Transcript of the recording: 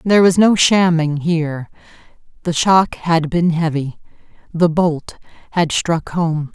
There was no shamming here. The shock had been heavy. The bolt had struck home.